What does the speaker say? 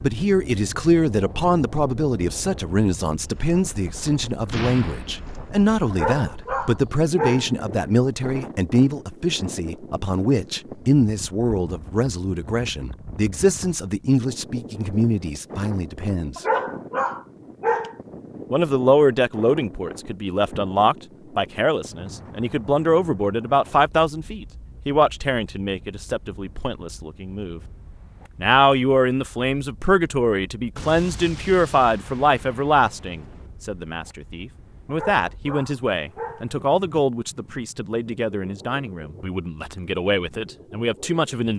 But here it is clear that upon the probability of such a renaissance depends the extension of the language. And not only that, but the preservation of that military and naval efficiency upon which, in this world of resolute aggression, the existence of the English-speaking communities finally depends. One of the lower deck loading ports could be left unlocked by carelessness, and he could blunder overboard at about 5,000 feet. He watched Harrington make a deceptively pointless-looking move. "Now you are in the flames of purgatory, to be cleansed and purified for life everlasting," said the master thief. And with that, he went his way, and took all the gold which the priest had laid together in his dining room. "We wouldn't let him get away with it, and we have too much of an